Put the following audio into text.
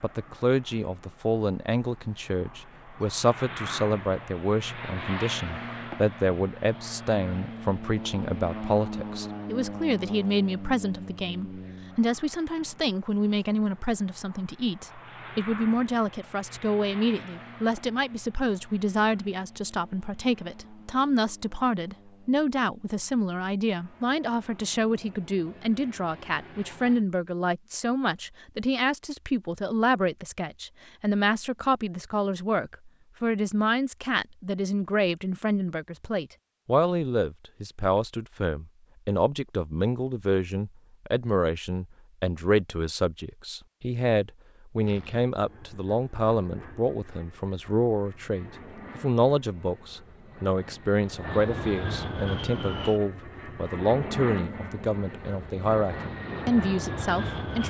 but the clergy of the fallen Anglican Church were suffered to celebrate their worship on condition that they would abstain from preaching about politics. It was clear that he had made me a present of the game, and as we sometimes think when we make anyone a present of something to eat, it would be more delicate for us to go away immediately, lest it might be supposed we desired to be asked to stop and partake of it. Tom thus departed, no doubt with a similar idea. Lind offered to show what he could do, and did draw a cat, which Frendenberger liked so much that he asked his pupil to elaborate the sketch, and the master copied the scholar's work, for it is Mind's cat that is engraved in Frendenberger's plate. While he lived, his power stood firm, an object of mingled aversion, admiration, and dread to his subjects. He had, when he came up to the Long Parliament, brought with him from his rural retreat little knowledge of books, no experience of great affairs, and a temper galled by the long tyranny of the government and of the hierarchy. And views itself, and